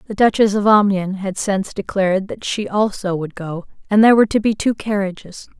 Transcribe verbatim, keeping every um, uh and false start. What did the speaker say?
The Duchess of Amiens had since declared that she also would go, and there were to be two carriages.